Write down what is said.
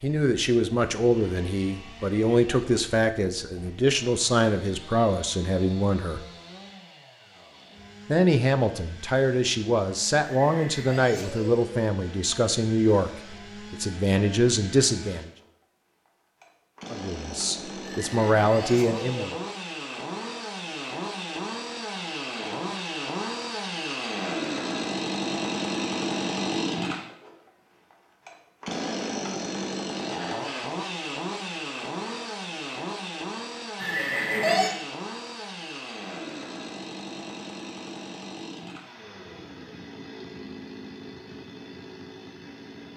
He knew that she was much older than he, but he only took this fact as an additional sign of his prowess in having won her. Fanny Hamilton, tired as she was, sat long into the night with her little family discussing New York, its advantages and disadvantages, its morality and immorality.